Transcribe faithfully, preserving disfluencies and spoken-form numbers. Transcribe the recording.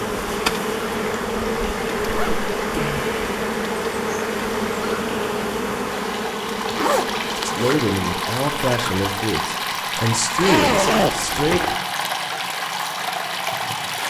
Loading with all fashion of fruits and streams straight